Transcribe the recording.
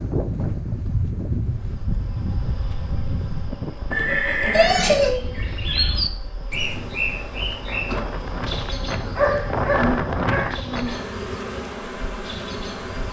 (no speech)